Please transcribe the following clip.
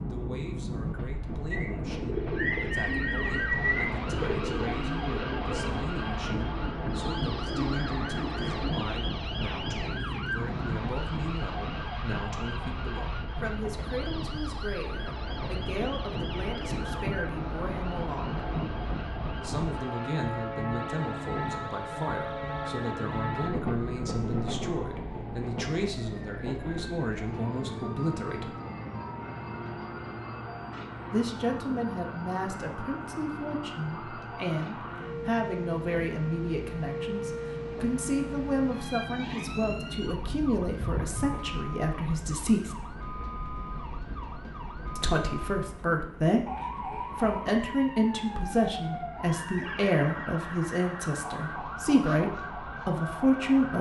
The waves are a great blaming machine, attacking bullying, and the tides raise and grow the saline machine. So those doing their 2 feet wide, now 20 feet vertically above mean level, now 20 feet below. From his cradle to his grave, the gale of the blandest prosperity bore him along. Some of them again have been metamorphosed by fire, so that their organic remains have been destroyed, and the traces of their aqueous origin almost obliterated. This gentleman had amassed a princely fortune, and, having no very immediate connections, conceived the whim of suffering his wealth to accumulate for a century after his deceased 21st birthday, from entering into possession as the heir of his ancestor, Seabright, of a fortune of